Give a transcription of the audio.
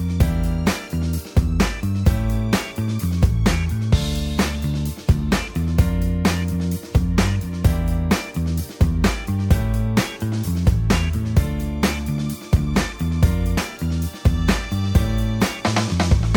(no speech)